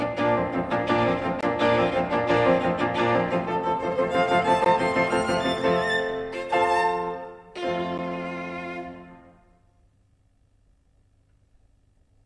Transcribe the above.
(no speech)